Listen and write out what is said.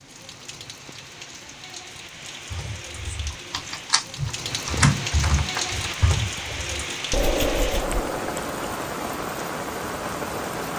(no speech)